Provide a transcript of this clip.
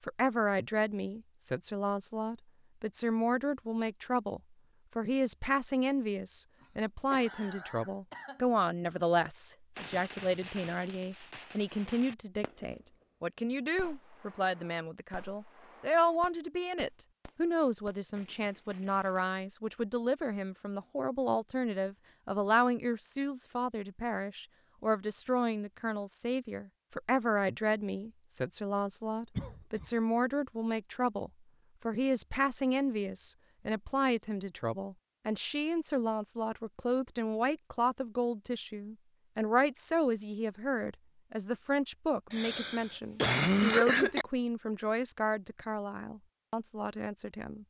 "For ever I dread me," said Sir Launcelot, "that Sir Mordred will make trouble, for he is passing envious, and applieth him to trouble." "Go on, nevertheless," ejaculated Thénardier, and he continued to dictate. "What can you do?" replied the man with the cudgel. "They all wanted to be in it." Who knows whether some chance would not arise which would deliver him from the horrible alternative of allowing Ursule's father to perish, or of destroying the Colonel's Saviour? "For ever I dread me," said Sir Launcelot, "that Sir Mordred will make trouble, for he is passing envious, and applieth him to trouble." And she and Sir Launcelot were clothed in white cloth of gold tissue, and right so as ye have heard, as the French book maketh mention. He rode with the Queen from Joyous Gard to Carlisle. Launcelot answered him,